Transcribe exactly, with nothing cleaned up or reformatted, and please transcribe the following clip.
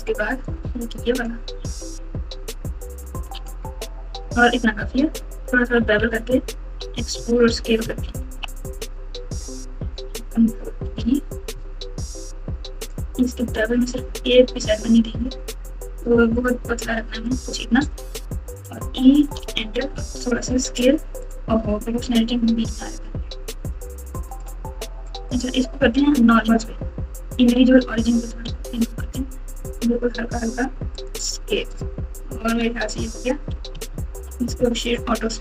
उसके बाद ये वाला, और इतना काफी है। थोड़ा थोड़ा बेवल करके एक्सपोर्ट और स्केल करके इसके बेवल में सिर्फ एक भी साइड में नहीं देंगे, तो बहुत पतला रखना है कुछ इतना, और ई एंटर थोड़ा सा स्केल और प्रोपोर्शनैलिटी में भी इतना रहता है। अच्छा, इसको करते हैं नॉर्मल पे, इंडिविजुअल ऑरिजिन को थोड़ा इनको करते हैं बिल्कुल हल्का हल्का स्केल, और मेरे ख्याल से ये हो गया। इसको शेड ऑटो